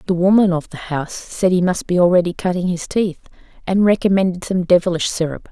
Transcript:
The woman of the house said he must be already cutting his teeth and recommended some devilish syrup.